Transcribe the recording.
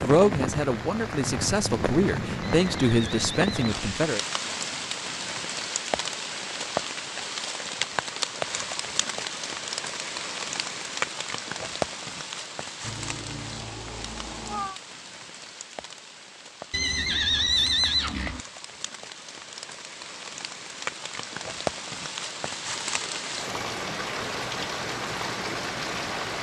Rogue has had a wonderfully successful career thanks to his dispensing with Confederates.